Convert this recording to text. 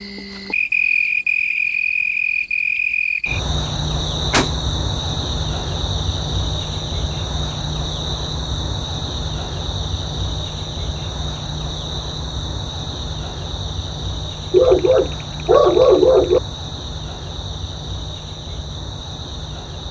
(no speech)